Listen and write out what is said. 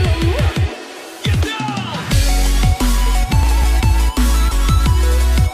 (no speech)